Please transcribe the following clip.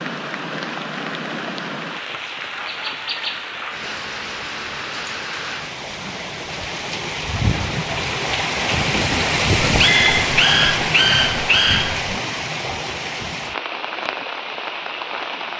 (no speech)